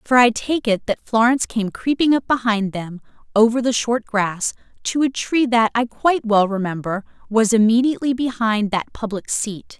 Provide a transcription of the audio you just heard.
for I take it that Florence came creeping up behind them, over the short grass, to a tree that I quite well remember was immediately behind that public seat.